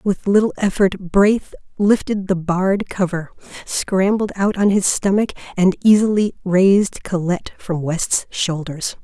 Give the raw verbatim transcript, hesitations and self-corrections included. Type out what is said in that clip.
With little effort, Braith lifted the barred cover, scrambled out on his stomach, and easily raised Colette from West's shoulders.